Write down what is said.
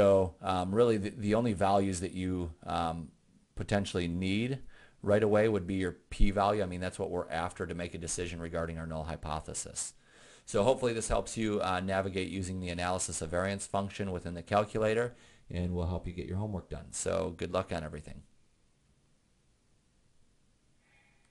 So really the only values that you potentially need right away would be your p-value. I mean, that's what we're after to make a decision regarding our null hypothesis. So hopefully this helps you navigate using the analysis of variance function within the calculator, and will help you get your homework done. So good luck on everything.